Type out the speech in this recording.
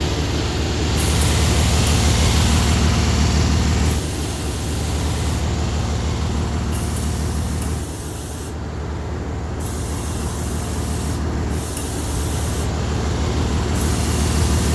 (no speech)